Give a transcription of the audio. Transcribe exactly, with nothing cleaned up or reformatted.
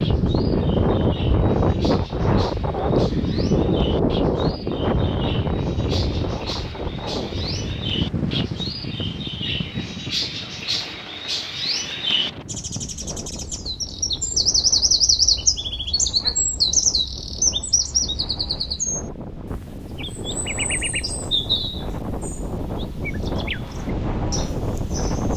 (no speech)